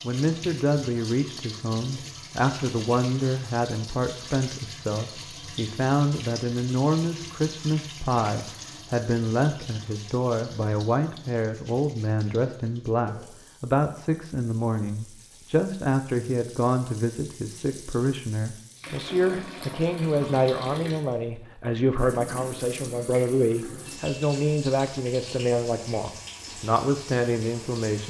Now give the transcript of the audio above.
When Mr. Dudley reached his home, after the wonder had in part spent itself, he found that an enormous Christmas pie had been left at his door by a white-haired old man dressed in black, about 6 in the morning, just after he had gone to visit his sick parishioner. Monsieur, a king who has neither army nor money, as you have heard my conversation with my brother Louis, has no means of acting against a man like moi. Notwithstanding the inflammation